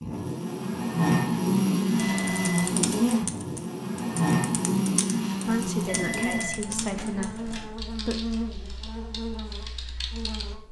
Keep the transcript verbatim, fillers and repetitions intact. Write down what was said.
Fancied in that case, he was safe enough. But